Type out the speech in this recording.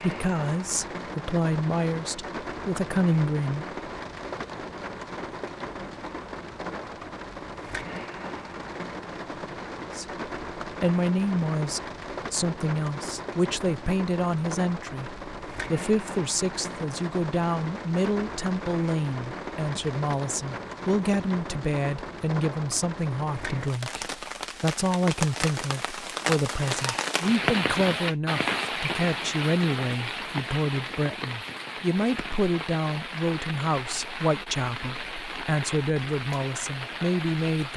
"Because," replied Myers with a cunning grin. And my name was something else, which they painted on his entry. "The 5th or 6th as you go down Middle Temple Lane," answered Mollison. "We'll get him to bed and give him something hot to drink. That's all I can think of for the present." "We've been clever enough to catch you anyway," retorted Breton. "You might put it down Roten House, Whitechapel," answered Edward Mollison. "Maybe made